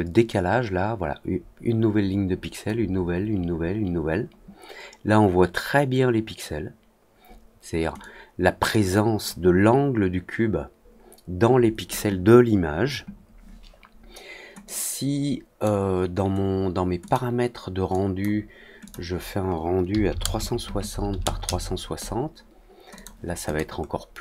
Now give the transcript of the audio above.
décalage là, voilà, une nouvelle ligne de pixels, une nouvelle. Là on voit très bien les pixels, c'est-à-dire la présence de l'angle du cube dans les pixels de l'image. Si dans mes paramètres de rendu, je fais un rendu à 360 par 360, là ça va être encore